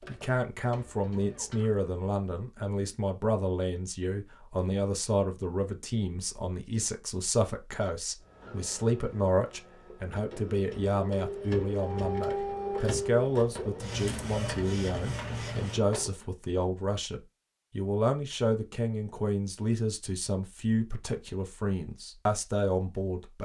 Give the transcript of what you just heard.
You can't come from there, it's nearer than London, unless my brother lands you on the other side of the River Thames on the Essex or Suffolk coast. We sleep at Norwich and hope to be at Yarmouth early on Monday. Pascal lives with the Duke Monteleone and Joseph with the old Russian. You will only show the King and Queen's letters to some few particular friends. Last day on board.